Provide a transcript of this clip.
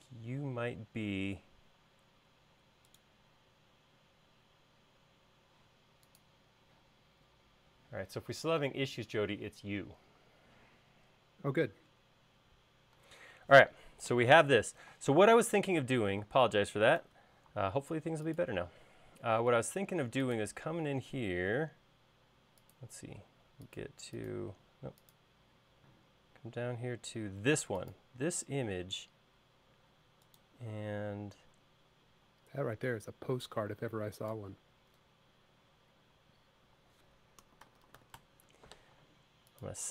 you might be all right. So if we're still having issues, Jody, it's you. Oh, good. All right. So we have this. So what I was thinking of doing, apologize for that. Hopefully things will be better now. What I was thinking of doing is coming in here. Let's see. Get to, nope. Come down here to this one, this image, and that right there is a postcard if ever I saw one. I'm going to